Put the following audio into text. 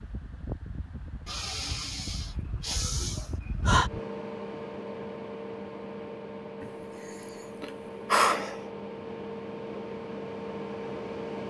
(no speech)